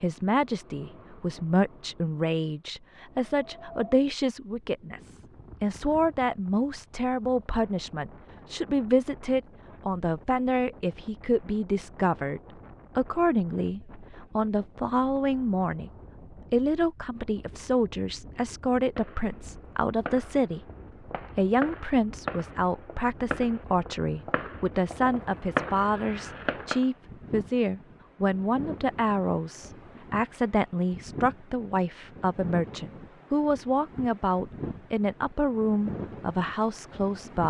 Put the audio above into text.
His Majesty was much enraged at such audacious wickedness, and swore that most terrible punishment should be visited on the offender if he could be discovered. Accordingly, on the following morning, a little company of soldiers escorted the prince out of the city. A young prince was out practicing archery with the son of his father's chief vizier, when one of the arrows accidentally struck the wife of a merchant, who was walking about in an upper room of a house close by.